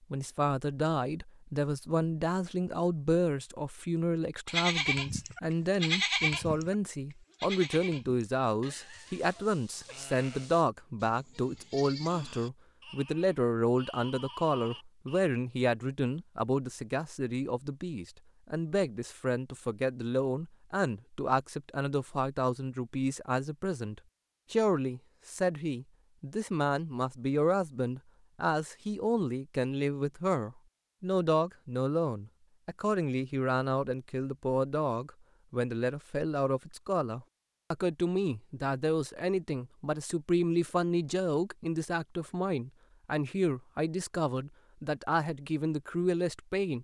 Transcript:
When his father died, there was one dazzling outburst of funeral extravagance and then insolvency. On returning to his house, he at once sent the dog back to its old master with a letter rolled under the collar, wherein he had written about the sagacity of the beast, and begged his friend to forget the loan and to accept another 5,000 rupees as a present. "Surely," said he, "this man must be your husband, as he only can live with her. No dog, no loan." Accordingly, he ran out and killed the poor dog when the letter fell out of its collar. It occurred to me that there was anything but a supremely funny joke in this act of mine, and here I discovered that I had given the cruelest pain